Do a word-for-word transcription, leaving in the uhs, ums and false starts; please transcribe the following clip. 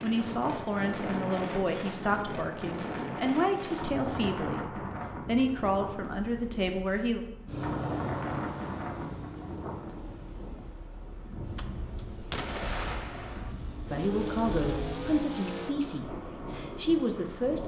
When he saw Florence and the little boy he stopped barking and wagged his tail feebly. Then he crawled from under the table where he Valuable cargo, principally specie. She was the first